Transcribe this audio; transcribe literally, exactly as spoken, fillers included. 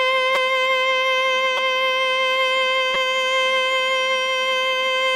(no speech)